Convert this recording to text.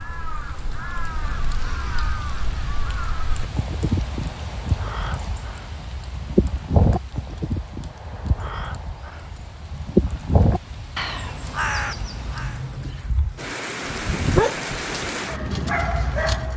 (no speech)